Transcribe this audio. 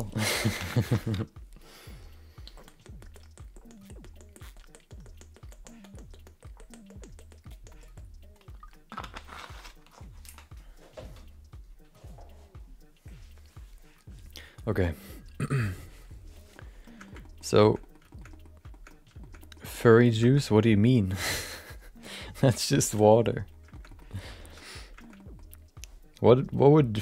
Okay. So, furry juice, what do you mean? That's just water. What would